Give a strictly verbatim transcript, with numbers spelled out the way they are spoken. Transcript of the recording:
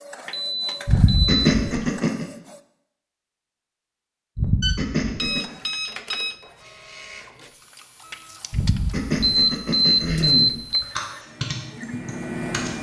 (no speech)